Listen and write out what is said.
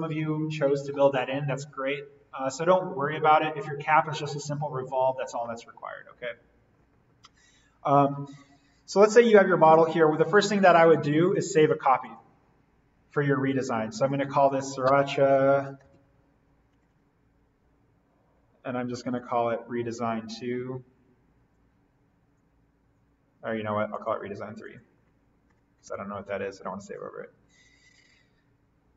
of you chose to build that in. That's great. So don't worry about it. If your cap is just a simple revolve, that's all that's required, okay? So let's say you have your model here. Well, the first thing that I would do is save a copy for your redesign. So I'm going to call this Sriracha, and I'm just going to call it redesign 2. Or you know what, I'll call it redesign 3. Because I don't know what that is, I don't want to save over it.